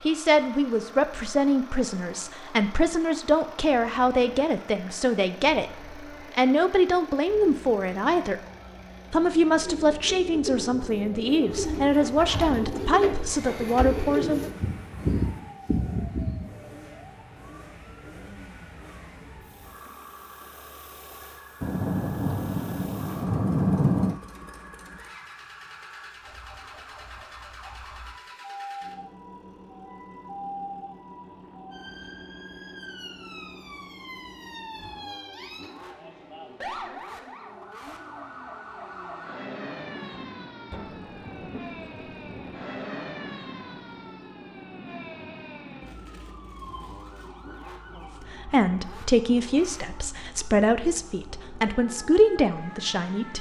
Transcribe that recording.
He said we was representing prisoners, and prisoners don't care how they get a thing, so they get it. And nobody don't blame them for it either. Some of you must have left shavings or something in the eaves, and it has washed down into the pipe so that the water pours over. And, taking a few steps, spread out his feet and went scooting down the shiny